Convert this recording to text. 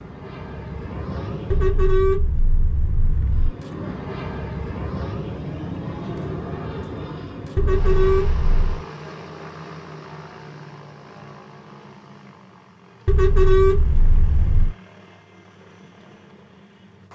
(no speech)